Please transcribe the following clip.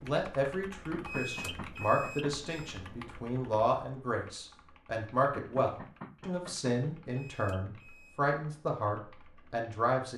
Let every true Christian mark the distinction between law and grace, and mark it well. The of sin, in turn, frightens the heart and drives it